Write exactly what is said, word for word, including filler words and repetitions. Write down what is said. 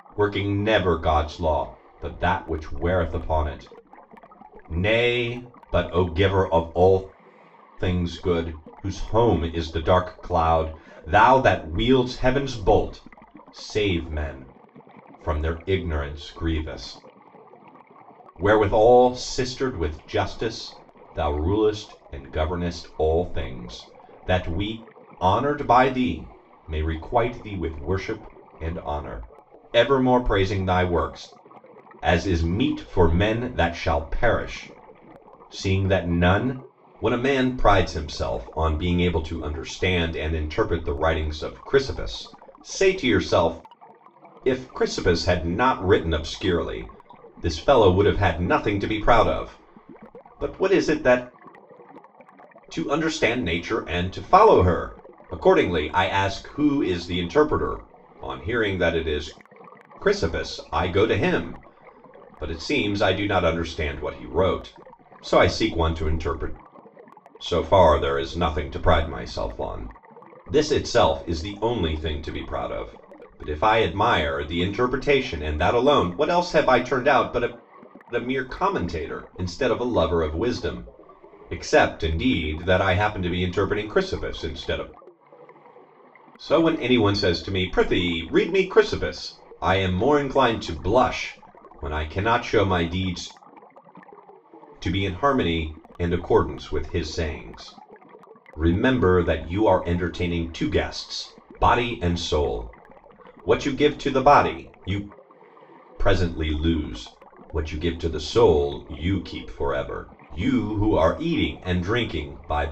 working never God's law, but that which weareth upon it. Nay, but, O giver of all things good, whose home is the dark cloud, thou that wields heaven's bolt, save men from their ignorance grievous. Wherewithal, sistered with justice, thou rulest and governest all things, that we, honored by thee, may requite thee with worship and honor, evermore praising thy works, as is meet for men that shall perish, seeing that none, when a man prides himself on being able to understand and interpret the writings of Chrysippus, say to yourself, if Chrysippus had not written obscurely, this fellow would have had nothing to be proud of. But what is it that? To understand nature and to follow her. Accordingly, I ask, who is the interpreter? On hearing that it is Chrysippus, I go to him. But it seems I do not understand what he wrote, so I seek one to interpret. So far there is nothing to pride myself on. This itself is the only thing to be proud of. But if I admire the interpretation and that alone, what else have I turned out but a, a mere commentator instead of a lover of wisdom? Except, indeed, that I happen to be interpreting Chrysippus instead of... So when anyone says to me, "Prithee, read me Chrysippus," I am more inclined to blush when I cannot show my deeds to be in harmony and accordance with his sayings. Remember that you are entertaining two guests, body and soul. What you give to the body, you presently lose. What you give to the soul, you keep forever. You who are eating and drinking by